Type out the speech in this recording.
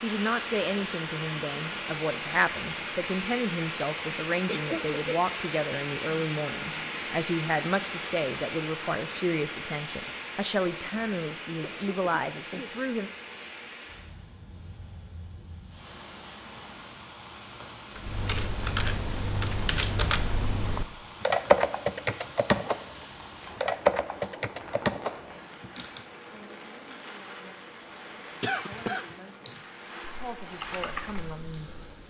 He did not say anything to him then of what had happened, but contented himself with arranging that they would walk together in the early morning, as he had much to say that would require serious attention. I shall eternally see his evil eyes as he threw him... calls of his horror coming on me.